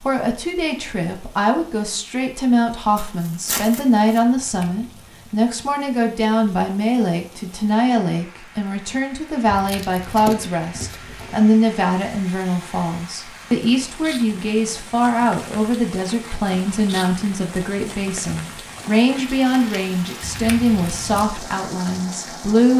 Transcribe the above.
For a 2-day trip, I would go straight to Mount Hoffman, spend the night on the summit, next morning go down by May Lake to Tenaya Lake, and return to the valley by Clouds Rest and the Nevada and Vernal Falls. To the eastward you gaze far out over the desert plains and mountains of the Great Basin, range beyond range extending with soft outlines, blue